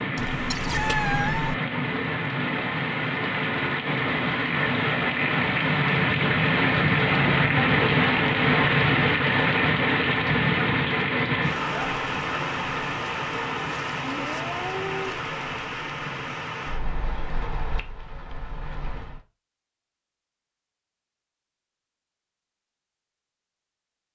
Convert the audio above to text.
(no speech)